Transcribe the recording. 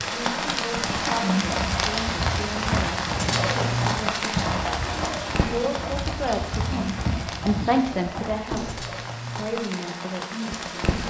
Road sound explains the framework of understanding. Road describes the things and assigns them to their height, widening them to their ease.